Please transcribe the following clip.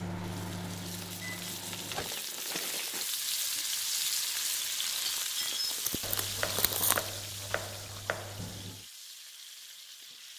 (no speech)